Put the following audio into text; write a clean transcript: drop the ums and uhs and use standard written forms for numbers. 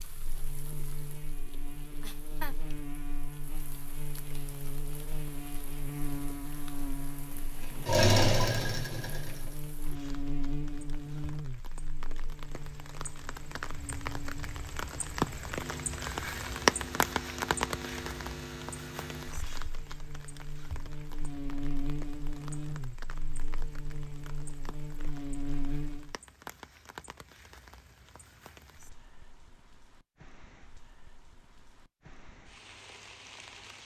(no speech)